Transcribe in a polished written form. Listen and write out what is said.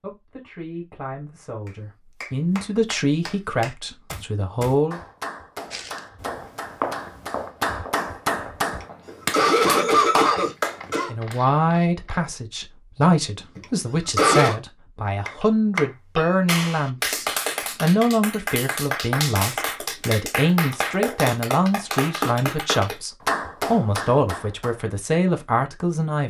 Up the tree climbed the soldier. Into the tree he crept, through the hole. In a wide passage, lighted, as the witch had said, by 100 burning lamps, and no longer fearful of being lost, led Amy straight down a long street lined with shops, almost all of which were for the sale of articles in ivory.